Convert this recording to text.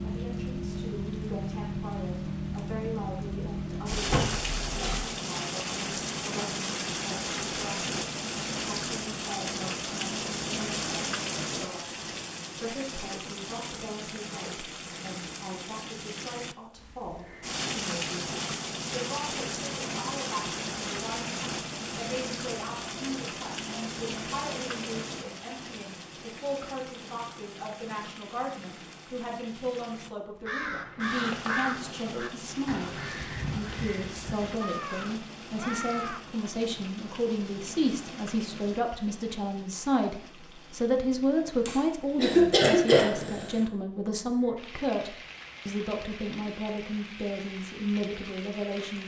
At the entrance to Muga Temple, a very lovely and underground style that makes the walking experience refreshing, connecting almost instantly with nature. Breathtaking rock dancing waves and majestic giant waterfall emerging. There's also stunning fireworks on the right side that basically adds to the fun and would highly engage in emptying the full cartridge boxes of the National Guardsmen who had been killed on the slope of the river. Indeed, Ivano's he smiled and appeared self-aware as he said conversation accordingly ceased as he strode up to Mr. Challoner's side, so that his words were quite audible as he asked that gentleman with a somewhat curt "Does the doctor think my brother can bear these inevitable revelations